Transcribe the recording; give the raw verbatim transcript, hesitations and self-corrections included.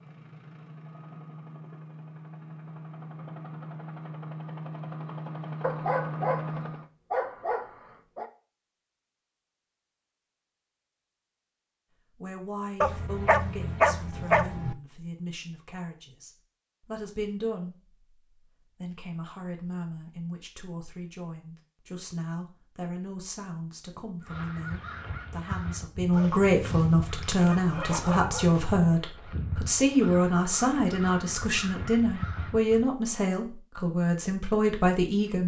where wide folding gates were thrown open for the admission of carriages. That has been done. Then came a hurried murmur in which two or three joined. Just now there are no sounds to come from the mill. The hands have been ungrateful enough to turn out, as perhaps you have heard. Could see you were on our side in our discussion at dinner. Were you not, Miss Hale? Words employed by the eager